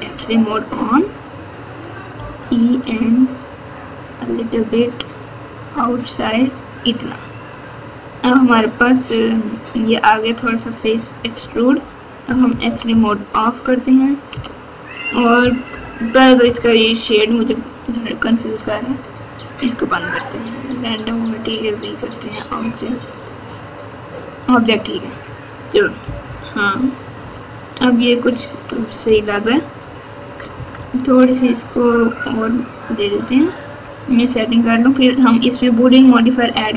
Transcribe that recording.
X-ray mode on, EM a little bit outside, इतना। अब हमारे पास ये आ गया थोड़ा सा फेस एक्सट्रूड। अब हम एक्सरे मोड ऑफ करते हैं और पहले तो इसका ये शेड मुझे थोड़ा कंफ्यूज कर रहा है, इसको बंद करते हैं। रैंडम मटेरियल भी करते हैं, ऑब्जेक्ट ठीक है चलो। हाँ अब ये कुछ सही लग रहा है, थोड़ी सी इसको और दे देते हैं। मैं सेटिंग कर लूँ, फिर हम इसमें बूलियन मॉडिफायर ऐड